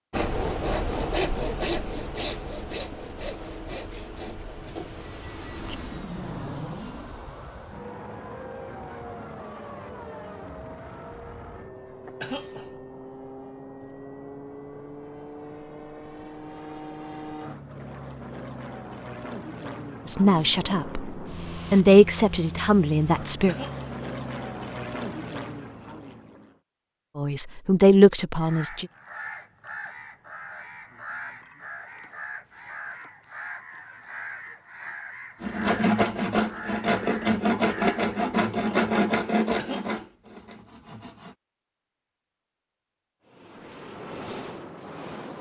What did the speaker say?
Now shut up, and they accepted it humbly in that spirit. Boys whom they looked upon as